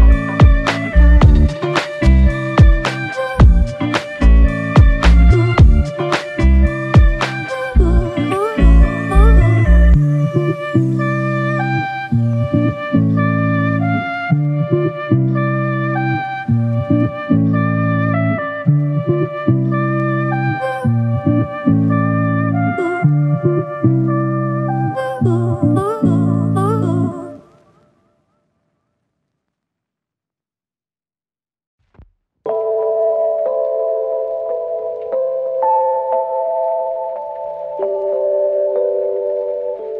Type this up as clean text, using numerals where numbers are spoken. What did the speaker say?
(no speech)